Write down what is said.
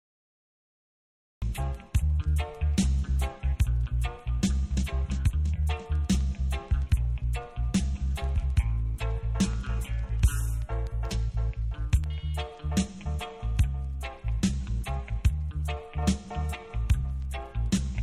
(no speech)